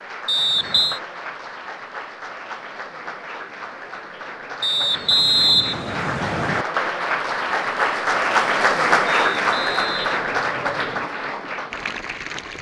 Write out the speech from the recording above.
(no speech)